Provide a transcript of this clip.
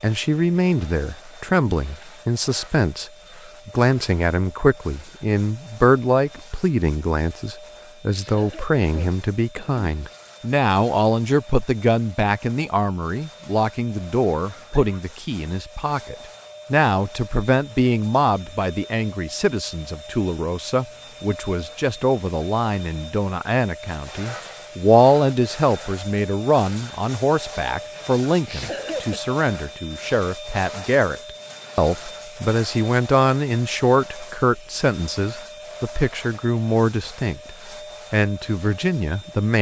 and she remained there, trembling, in suspense, glancing at him quickly, in bird-like, pleading glances, as though praying him to be kind. Now Ollinger put the gun back in the armory, locking the door, putting the key in his pocket. Now, to prevent being mobbed by the angry citizens of Tularosa, which was just over the line in Dona Ana County, Wall and his helpers made a run on horseback for Lincoln to surrender to Sheriff Pat Garrett. But as he went on in short, curt sentences, the picture grew more distinct, and to Virginia, the man